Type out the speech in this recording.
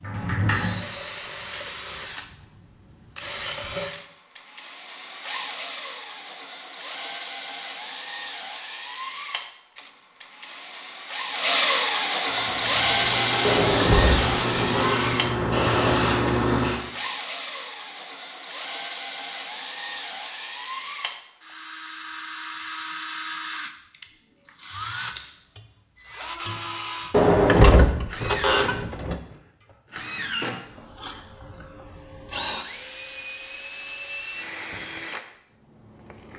(no speech)